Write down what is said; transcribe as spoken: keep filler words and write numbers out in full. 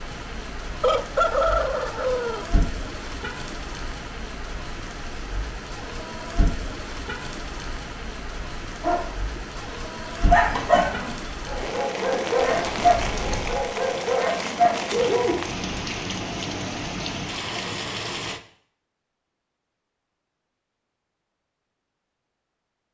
(no speech)